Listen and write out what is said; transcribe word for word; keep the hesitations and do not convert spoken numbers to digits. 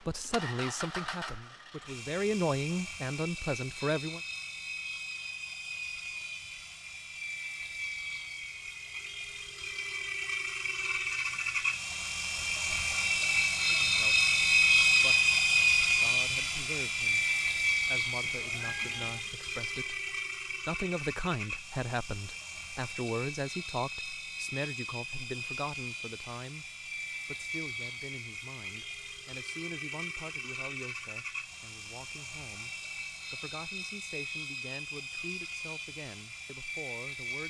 But suddenly something happened, which was very annoying and unpleasant for everyone. But God had preserved him, as Marfa Ignatyevna expressed it. Nothing of the kind had happened. Afterwards, as he talked, Smerdyakov had been forgotten for the time, but still he had been in his mind, and as soon as Ivan parted with Alyosha and was walking home, the forgotten sensation began to obtrude itself again. Before, the word